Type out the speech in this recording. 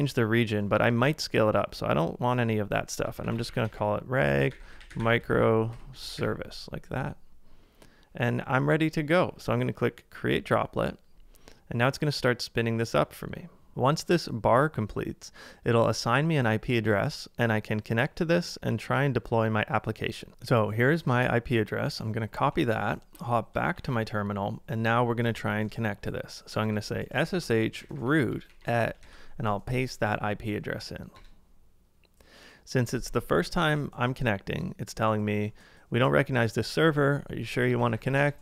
the region, but I might scale it up. So I don't want any of that stuff. And I'm just going to call it reg microservice like that. And I'm ready to go. So I'm going to click create droplet. And now it's going to start spinning this up for me. Once this bar completes, it'll assign me an IP address and I can connect to this and try and deploy my application. So here's my IP address. I'm going to copy that, hop back to my terminal, and now we're going to try and connect to this. So I'm going to say SSH root at, and I'll paste that IP address in. Since it's the first time I'm connecting, it's telling me, we don't recognize this server. Are you sure you want to connect?